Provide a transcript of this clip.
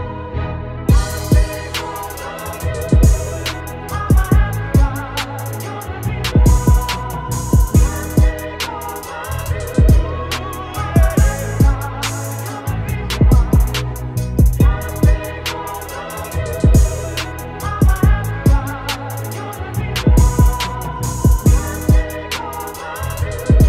(no speech)